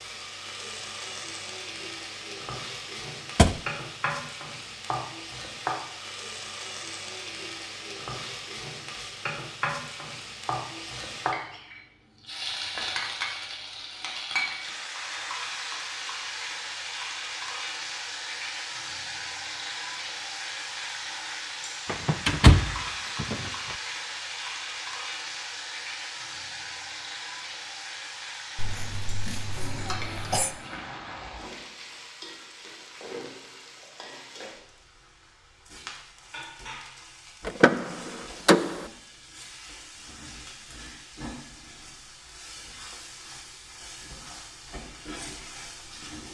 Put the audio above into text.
(no speech)